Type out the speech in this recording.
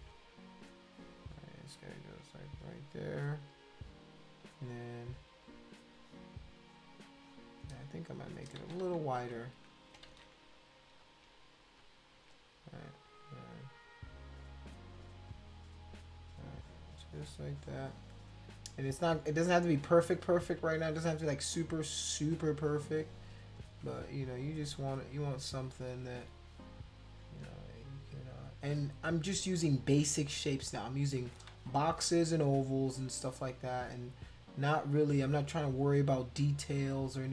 This guy goes like right there, and then I think I'm gonna make it a little wider. Just like that. And it's not, it doesn't have to be perfect right now. It doesn't have to be like super perfect, but you know, you just want it, you want something that, you know, you can, and I'm just using basic shapes now. I'm using boxes and ovals and stuff like that, and not really, I'm not trying to worry about details or anything.